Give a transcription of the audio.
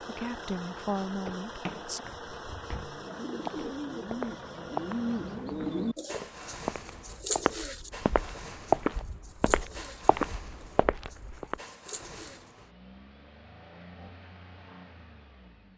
the captain for a moment.